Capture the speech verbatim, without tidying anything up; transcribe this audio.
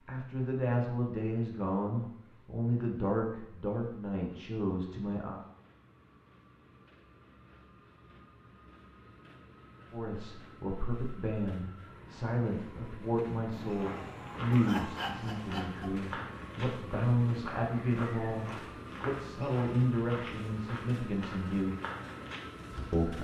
After the dazzle of day is gone, only the dark, dark night shows to my eye. Chorus or perfect band, silent athwart my soul, moves the symphony tree. What boundless aggregate of all, what subtle indirection and significance in you. Oh.